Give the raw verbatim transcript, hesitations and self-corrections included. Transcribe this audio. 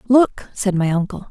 "Look," said my uncle,